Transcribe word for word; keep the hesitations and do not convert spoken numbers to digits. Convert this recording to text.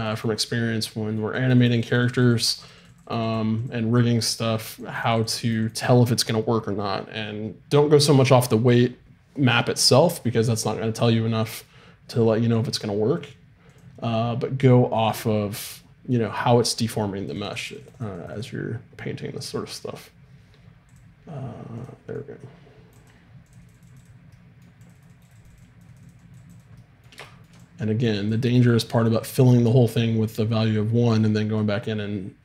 uh, from experience when we're animating characters um, and rigging stuff, how to tell if it's going to work or not. And don't go so much off the weight map itself, because that's not going to tell you enough to let you know if it's going to work. Uh, but go off of, you know, how it's deforming the mesh uh, as you're painting this sort of stuff. Uh, there we go. And again, the dangerous part about filling the whole thing with the value of one and then going back in and